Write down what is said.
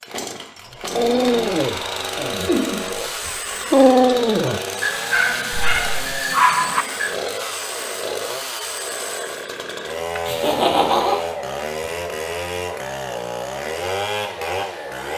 (no speech)